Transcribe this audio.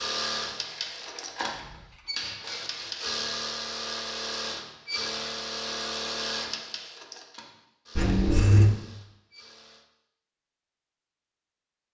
(no speech)